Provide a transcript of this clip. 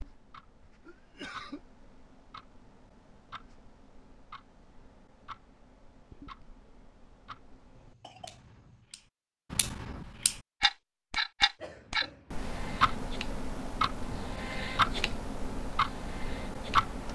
(no speech)